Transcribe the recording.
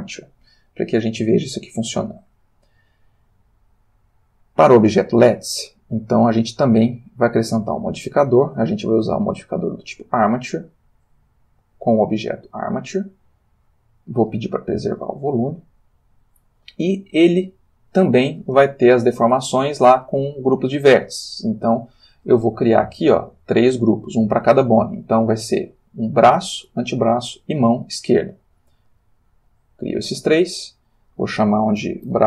para que a gente veja isso aqui funcionando. Para o objeto Let's, então a gente também vai acrescentar um modificador. A gente vai usar o modificador do tipo Armature com o objeto Armature. Vou pedir para preservar o volume. E ele também vai ter as deformações lá com grupos de vértices. Então eu vou criar aqui 3 grupos, um para cada bone. Então vai ser um braço, antebraço e mão esquerda. Crio esses 3. Vou chamar um de braço